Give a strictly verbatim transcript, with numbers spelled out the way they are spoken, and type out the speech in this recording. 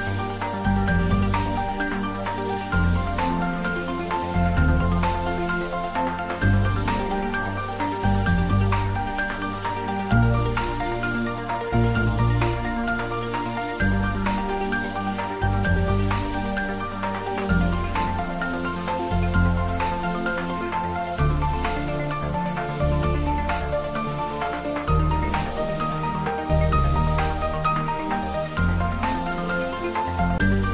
(no speech)